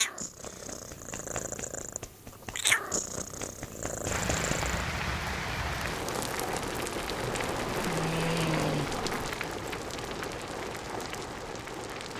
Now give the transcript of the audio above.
(no speech)